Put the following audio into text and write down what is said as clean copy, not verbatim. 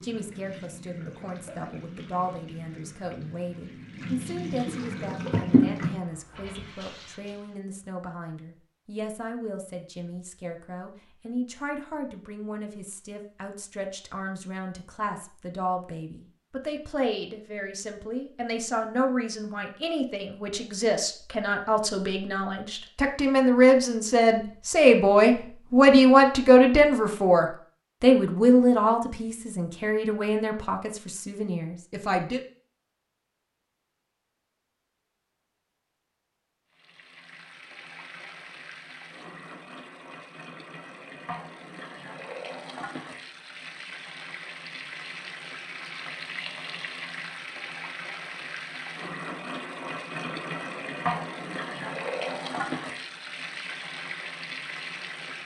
Jimmy Scarecrow stood in the corn stubble with the doll lady under his coat and waited, and soon Betsy was back behind Aunt Hannah's crazy quilt trailing in the snow behind her. "Yes, I will," said Jimmy Scarecrow, and he tried hard to bring one of his stiff, outstretched arms round to clasp the doll baby. But they played very simply, and they saw no reason why anything which exists cannot also be acknowledged. Tucked him in the ribs and said, "Say, boy, what do you want to go to Denver for?" They would whittle it all to pieces and carry it away in their pockets for souvenirs. If I did...